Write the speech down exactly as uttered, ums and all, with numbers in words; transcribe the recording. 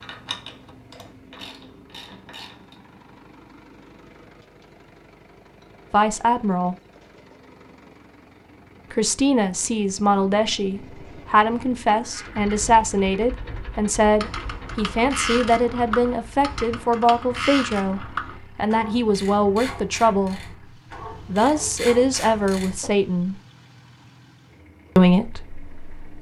Vice Admiral. Christina sees Monaldeschi, had him confessed and assassinated, and said he fancied that it had been effected for Barkilphedro, and that he was well worth the trouble. Thus it is ever with Satan. Doing it.